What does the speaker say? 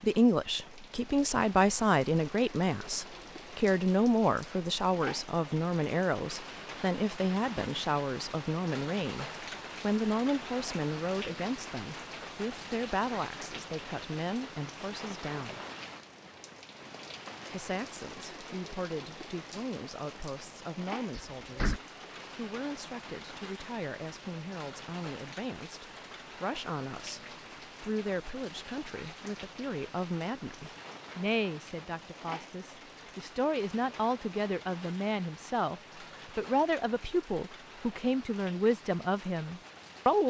The English, keeping side by side in a great mass, cared no more for the showers of Norman arrows than if they had been showers of Norman rain. When the Norman horsemen rode against them, with their battle axes they cut men and horses down. The Saxons reported Duke William's outposts of Norman soldiers, who were instructed to retire as King Harold's army advanced, rush on us through their pillaged country with the fury of madmen. "Nay," said Dr. Faustus, "the story is not altogether of the man himself, but rather of a pupil who came to learn wisdom of him." "Oh!"